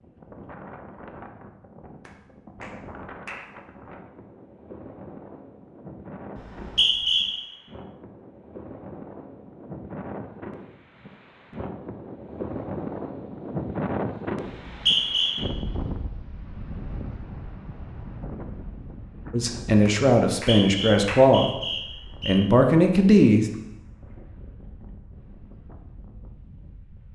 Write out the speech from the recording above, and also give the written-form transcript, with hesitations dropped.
And a shroud of Spanish grass cloth, embarking in Cadiz